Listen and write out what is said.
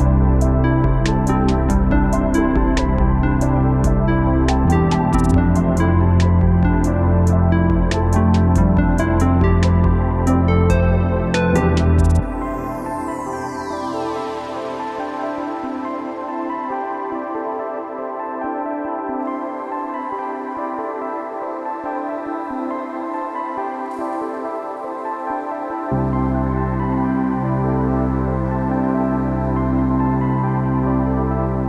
(no speech)